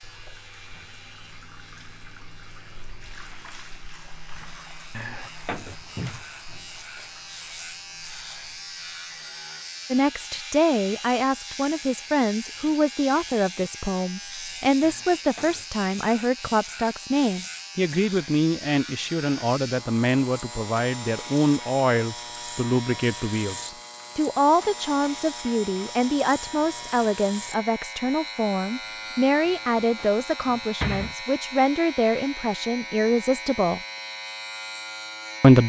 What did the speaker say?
The next day I asked one of his friends who was the author of this poem, and this was the first time I heard Klopstock's name. He agreed with me and issued an order that the men were to provide their own oil to lubricate the wheels. To all the charms of beauty and the utmost elegance of external form, Mary added those accomplishments which render their impression irresistible. When the